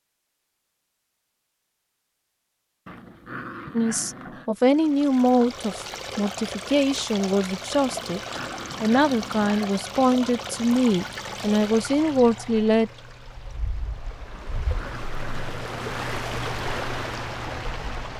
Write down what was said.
Is of any new mode of mortification was exhausted, another kind was pointed to me, and I was inwardly led